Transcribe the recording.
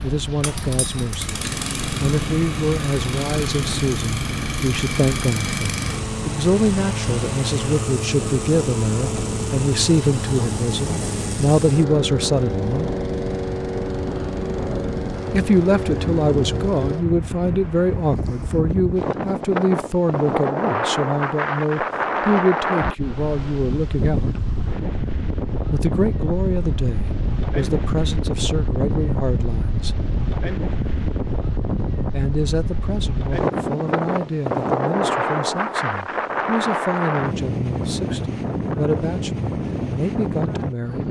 It is one of God's mercies, and if we were as wise as Susan, we should thank God for it. It was only natural that Mrs. Woodward should forgive Alaric and receive him to her bosom, now that he was her son-in-law. If you left it till I was gone, you would find it very awkward, for you would have to leave Thornwick at once, and I don't know who would take you while you were looking out. But the great glory of the day was the presence of Sir Gregory Hardlines, and is at the present moment full of an idea that the minister from Saxony, who is a fine old gentleman of 60, but a bachelor, may be got to marry